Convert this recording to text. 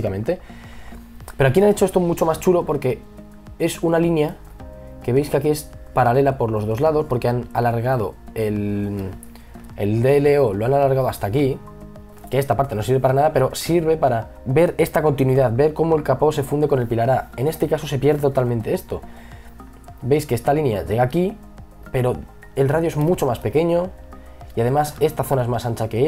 Pero aquí han hecho esto mucho más chulo porque es una línea que veis que aquí es paralela por los dos lados, porque han alargado el DLO, lo han alargado hasta aquí, que esta parte no sirve para nada, pero sirve para ver esta continuidad, ver cómo el capó se funde con el pilar A. En este caso se pierde totalmente esto. Veis que esta línea llega aquí, pero el radio es mucho más pequeño y además esta zona es más ancha que